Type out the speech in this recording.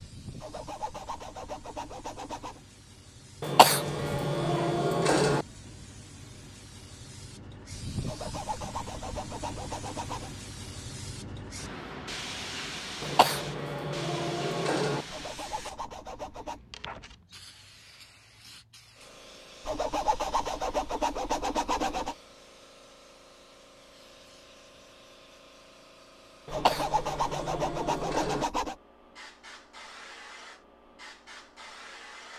(no speech)